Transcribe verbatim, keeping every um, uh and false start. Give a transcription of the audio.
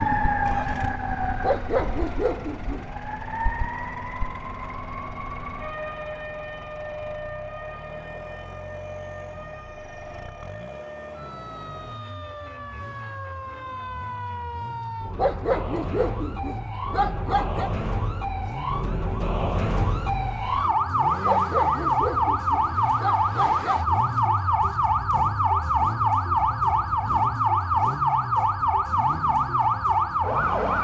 (no speech)